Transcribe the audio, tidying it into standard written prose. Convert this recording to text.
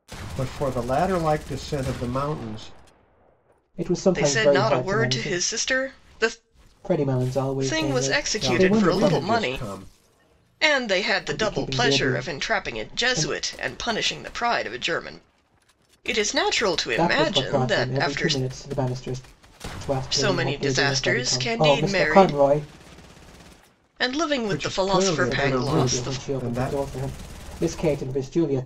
but for the ladder-like descent of the mountains. It was sometimes they said not a word to his sister. The thing was executed for a little money, and they had the double pleasure of entrapping a Jesuit and punishing the pride of a German. It is natural to imagine that after so many disasters, Candide married, and living with the philosopher Pangloss, Miss Kate and Miss Juliet